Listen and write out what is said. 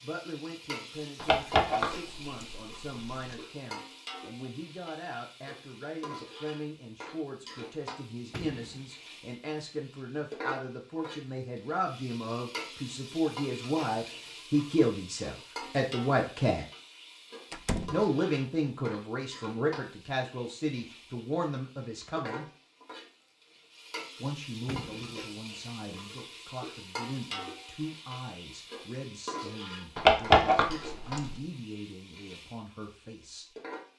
Butler went to the penitentiary for 6 months on some minor count, and when he got out, after writings that Fleming and Schwartz protesting his innocence and asking for enough out of the fortune they had robbed him of to support his wife, he killed himself at the White Cat. No living thing could have raced from Rickert to Caswell City to warn them of his coming. Once she moved a little to one side and Dick caught the glint of 2 eyes, red-stained, with the fixed undeviatingly upon her face.